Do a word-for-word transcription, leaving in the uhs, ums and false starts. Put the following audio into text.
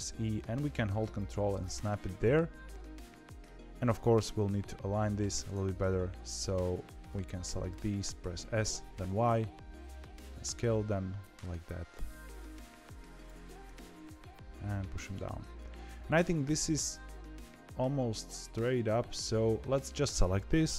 E, and we can hold control and snap it there. And of course we'll need to align this a little bit better, so we can select these, press S, then Y, and scale them like that, and push them down. And I think this is almost straight up, so let's just select this,